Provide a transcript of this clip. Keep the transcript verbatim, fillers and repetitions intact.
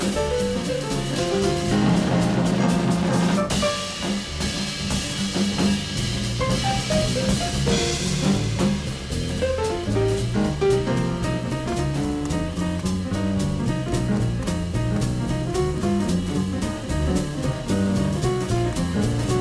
(no speech)